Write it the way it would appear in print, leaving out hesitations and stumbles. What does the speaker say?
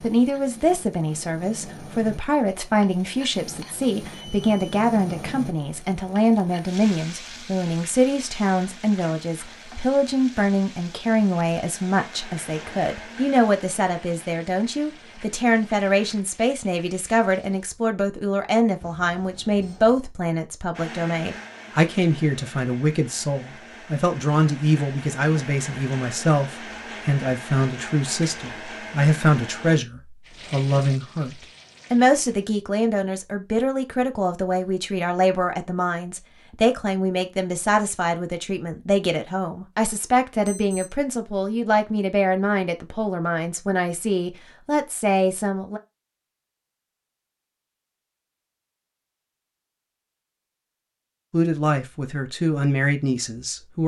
But neither was this of any service, for the pirates, finding few ships at sea, began to gather into companies and to land on their dominions, ruining cities, towns, and villages, pillaging, burning, and carrying away as much as they could. You know what the setup is there, don't you? The Terran Federation Space Navy discovered and explored both Uller and Niflheim, which made both planets public domain. I came here to find a wicked soul. I felt drawn to evil because I was based on evil myself, and I've found a true sister. I have found a treasure, a loving heart. And most of the geek landowners are bitterly critical of the way we treat our laborer at the mines. They claim we make them dissatisfied with the treatment they get at home. I suspect that of being a principle you'd like me to bear in mind at the polar mines when I see, let's say, some... Included life with her 2 unmarried nieces, who